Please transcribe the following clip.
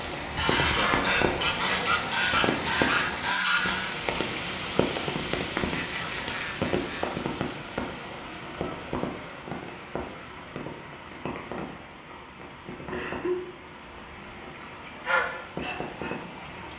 (no speech)